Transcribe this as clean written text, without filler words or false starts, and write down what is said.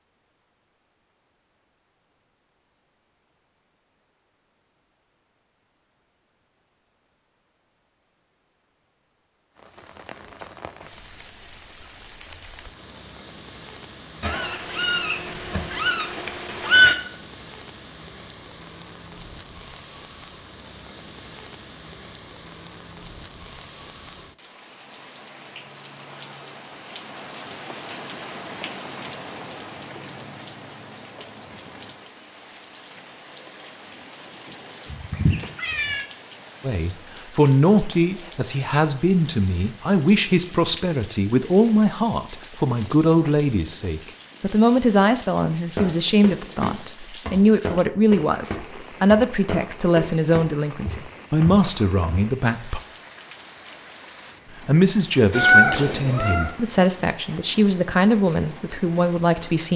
For naughty as he has been to me, I wish his prosperity with all my heart, for my good old lady's sake. But the moment his eyes fell on her, he was ashamed of the thought, and knew it for what it really was, another pretext to lessen his own delinquency. My master rung in the back and Mrs. Jervis went to attend him. With satisfaction that she was the kind of woman with whom one would like to be seen